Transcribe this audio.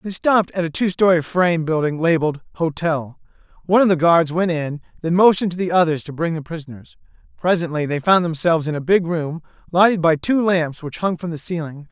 They stopped at a 2-story frame building labeled Hotel. One of the guards went in, then motioned to the others to bring the prisoners. Presently, they found themselves in a big room, lighted by 2 lamps which hung from the ceiling.